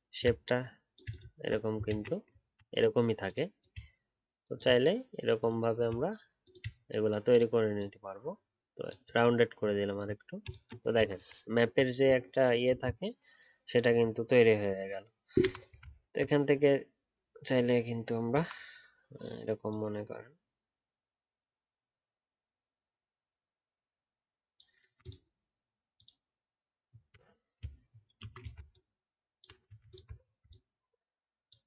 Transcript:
শেপটা এরকম কিন্তু এরকমই থাকে। তো চাইলে এরকম ভাবে আমরা এগুলা তৈরি করে নিতে পারবো। তো রাউন্ডেড করে দিলাম আরেকটু। তো দেখেন ম্যাপের যে একটা ইয়ে থাকে সেটা কিন্তু তৈরি হয়ে গেল। তো এখান থেকে চাইলে কিন্তু আমরা এরকম মনে করেন